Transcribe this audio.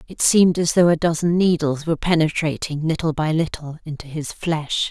It seemed as though a dozen needles were penetrating little by little into his flesh.